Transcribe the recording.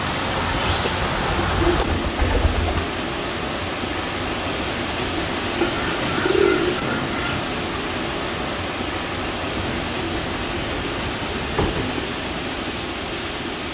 (no speech)